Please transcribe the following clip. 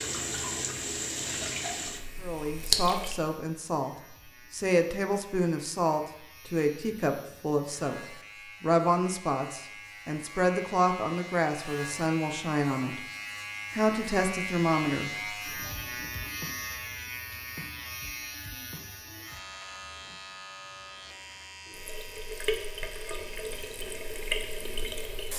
Thoroughly soft soap and salt. Say a tablespoon of salt to a teacup full of soap. Rub on the spots and spread the cloth on the grass where the sun will shine on it. How to test a thermometer.